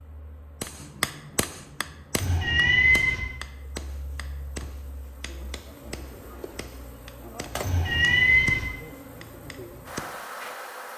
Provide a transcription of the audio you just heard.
(no speech)